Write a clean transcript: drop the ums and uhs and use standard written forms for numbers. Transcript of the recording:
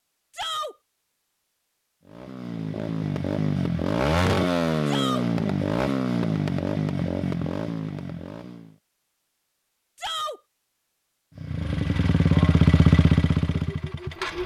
(no speech)